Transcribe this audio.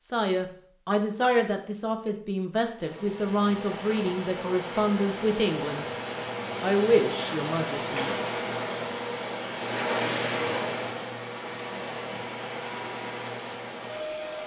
Sire, I desire that this office be invested with the right of reading the correspondence with England. I wish, your Majesty.